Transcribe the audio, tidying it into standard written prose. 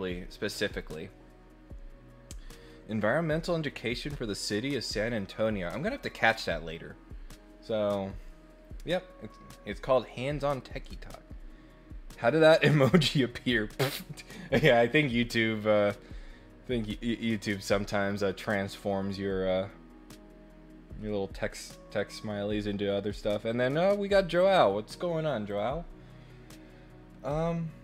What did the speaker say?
specifically. Environmental education for the city of San Antonio. I'm gonna have to catch that later. So, yep, it's called Hands-on Techie Talk. How did that emoji appear? Yeah, I think YouTube. YouTube sometimes transforms your little text smileys into other stuff. And then we got Joao. What's going on, Joao?